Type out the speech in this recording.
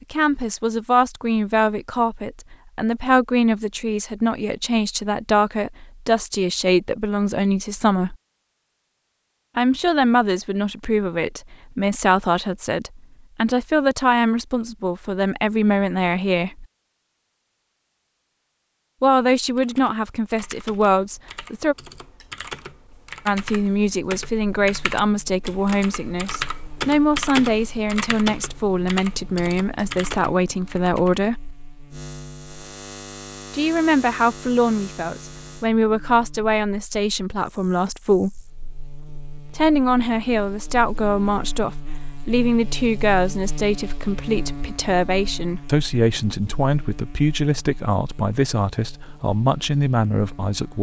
The campus was a vast green velvet carpet, and the pale green of the trees had not yet changed to that darker, dustier shade that belongs only to summer. "I am sure their mothers would not approve of it," Miss Southard had said, "and I feel that I am responsible for them every moment they are here." Well, though she would not have confessed it for worlds, the throb ran through the music was filling Grace with unmistakable homesickness. "No more Sundays here until next fall," lamented Miriam as they sat waiting for their order. "Do you remember how forlorn we felt when we were cast away on the station platform last fall?" Turning on her heel, the stout girl marched off, leaving the two girls in a state of complete perturbation. Associations entwined with the pugilistic art by this artist are much in the manner of Isaac